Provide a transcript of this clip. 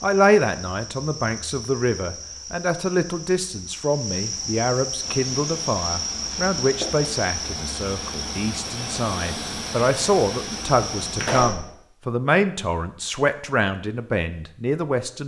I lay that night on the banks of the river, and at a little distance from me the Arabs kindled a fire, round which they sat in a circle, east and side. But I saw that the tug was to come, for the main torrent swept round in a bend near the western